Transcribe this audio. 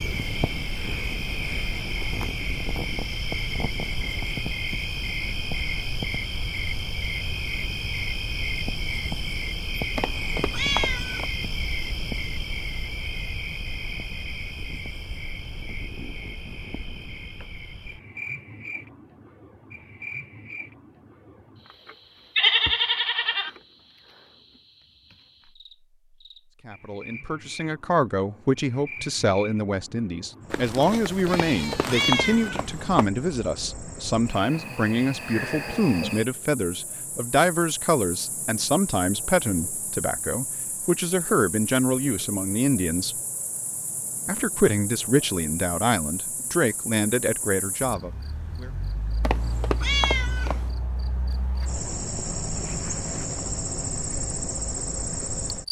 Capital in purchasing a cargo which he hoped to sell in the West Indies. As long as we remained, they continued to come and visit us, sometimes bringing us beautiful plumes made of feathers of divers colors, and sometimes petun tobacco, which is a herb in general use among the Indians. After quitting this richly endowed island, Drake landed at Greater Java.